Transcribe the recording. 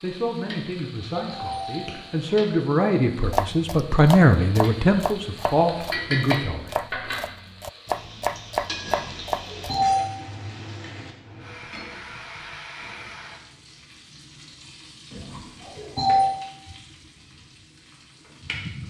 They sold many things besides coffee and served a variety of purposes, but primarily they were temples of cloth and good health.